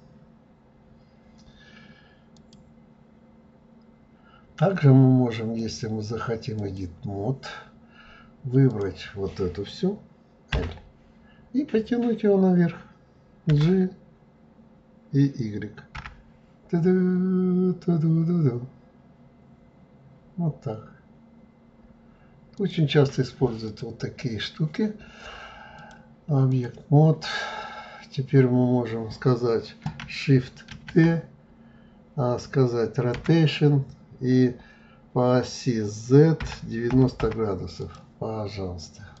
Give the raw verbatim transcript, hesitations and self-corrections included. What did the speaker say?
Также мы можем, если мы захотим Edit Mode, выбрать вот эту всю L и потянуть его наверх. G и Y. Ту-ду, ту-ду-ду-ду. Вот так. Очень часто используют вот такие штуки. Объект мод. Теперь мы можем сказать Shift-T, сказать Rotation и по оси Z девяносто градусов. Пожалуйста.